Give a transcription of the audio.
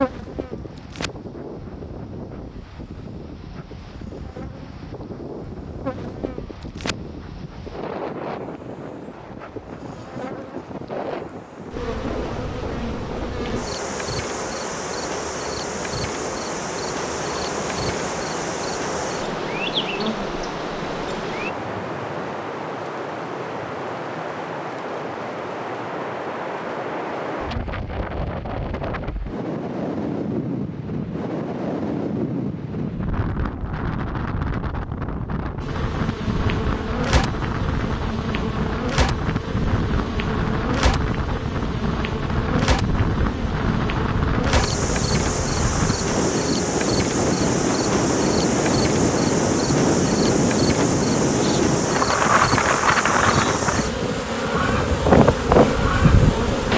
(no speech)